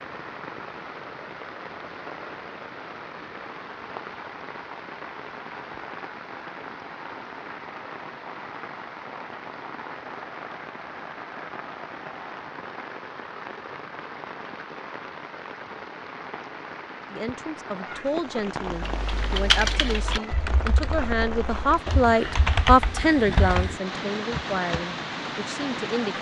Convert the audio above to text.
The entrance of a tall gentleman who went up to Lucy and took her hand with a half-polite, half-tender glance and tone of inquiry, which seemed to indicate